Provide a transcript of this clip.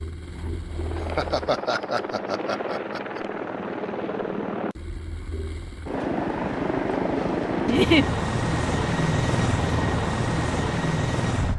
(no speech)